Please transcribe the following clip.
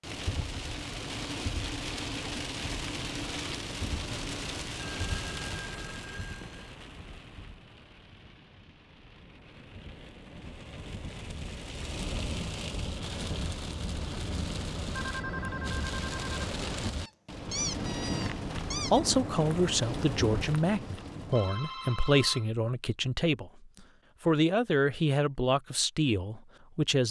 Also called herself the Georgia Magnet horn and placing it on a kitchen table. For the other, he had a block of steel, which has